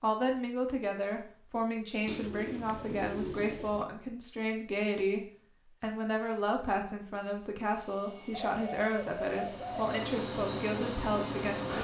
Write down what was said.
All then mingle together, forming chains and breaking off again with graceful, unconstrained gaiety. And whenever Love passed in front of the castle, he shot his arrows up at it, while Interest spoke gilded pelts against it.